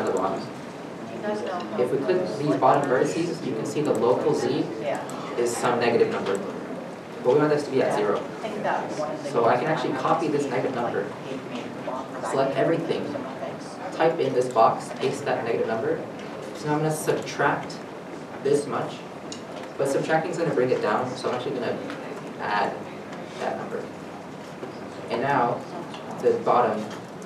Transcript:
at the bottom. If we click these bottom vertices, you can see the local z is some negative number. But we want this to be at 0. So I can actually copy this negative number, select everything, type in this box, paste that negative number. So now I'm going to subtract this much, but subtracting is going to bring it down, so I'm actually going to add that number. And now the bottom